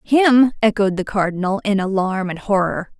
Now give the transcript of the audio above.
"Him?" echoed the cardinal in alarm and horror.